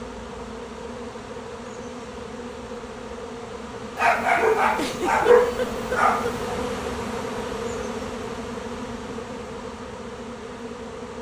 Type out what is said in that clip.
(no speech)